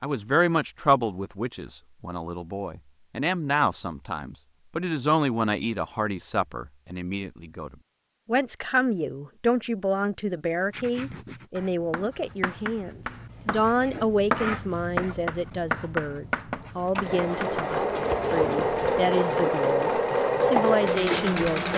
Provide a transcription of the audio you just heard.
I was very much troubled with witches when a little boy, and am now sometimes, but it is only when I eat a hearty supper and immediately go to bed. Whence come you? Don't you belong to the barricade? And they will look at your hands. Dawn awakens minds as it does the birds. All begin to talk free. That is the goal. Civilization will